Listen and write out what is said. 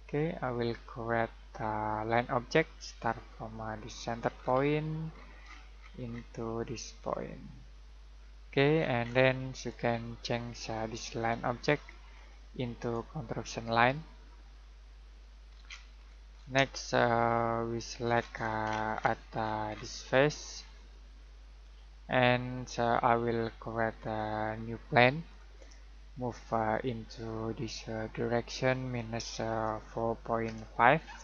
Okay, I will create a line object, start from this center point into this point. Okay, and then you can change this line object into construction line. Next, we select at this face, and I will create a new plane. Move into this direction minus 4.5.